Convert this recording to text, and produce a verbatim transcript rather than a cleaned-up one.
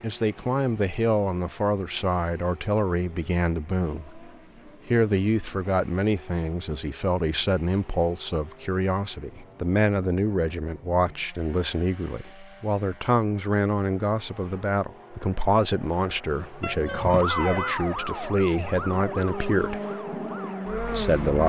As they climbed the hill on the farther side, artillery began to boom. Here the youth forgot many things as he felt a sudden impulse of curiosity. The men of the new regiment watched and listened eagerly, while their tongues ran on in gossip of the battle. The composite monster which had caused the other troops to flee had not then appeared, said the